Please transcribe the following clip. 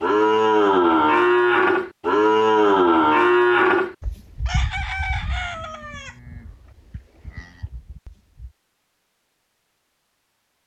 (no speech)